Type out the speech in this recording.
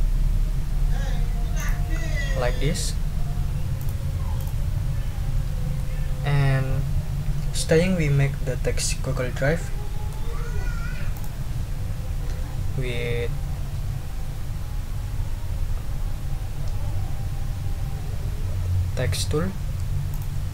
like this. And staying, we make the text Google Drive with text tool.